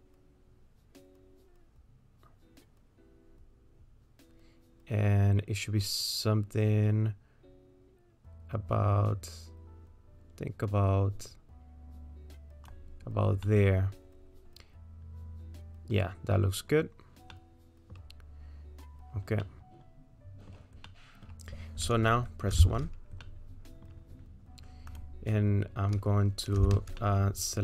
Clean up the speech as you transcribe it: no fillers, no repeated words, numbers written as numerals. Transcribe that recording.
And it should be something about, think about there. Yeah, that looks good. Okay. So now press 1. And I'm going to select